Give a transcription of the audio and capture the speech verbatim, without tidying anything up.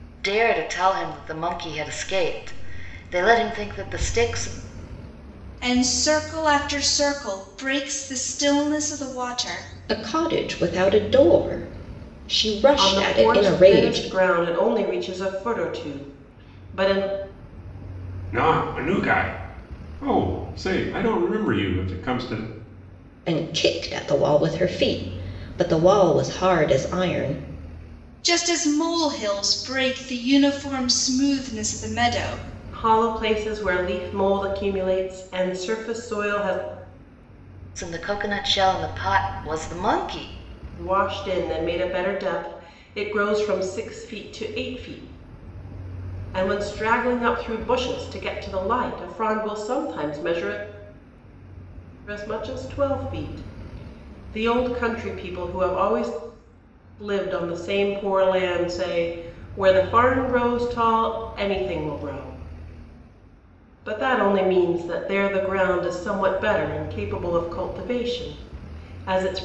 dare to tell him that the monkey had escaped. They let him think that the sticks... And circle after circle breaks the stillness of the water. A cottage without a door. She rushed at it in a rage. On the ground, it only reaches a foot or two. But in... Nah, a new guy. Oh, say, I don't remember you if it comes to... And kicked at the wall with her feet, but the wall was hard as iron. Just as molehills break the uniform smoothness of the meadow. Hollow places where leaf mold accumulates and surface soil has... In the coconut shell in the pot was the monkey. Washed in and made a better depth, it grows from six feet to eight feet. And when straggling up through bushes to get to the light, a frond will sometimes measure it as much as twelve feet. The old country people who have always lived on the same poor land say, where the farm grows tall, anything will grow. But that only means that there the ground is somewhat better and capable of cultivation, as its